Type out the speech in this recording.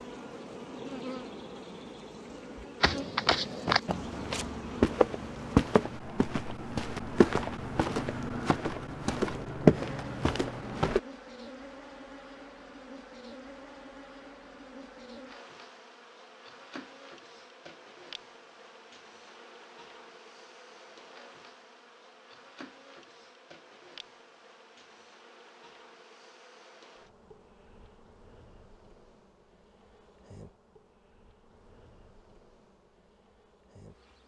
(no speech)